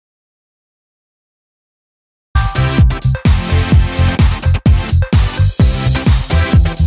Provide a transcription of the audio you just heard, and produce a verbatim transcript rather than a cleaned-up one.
(no speech)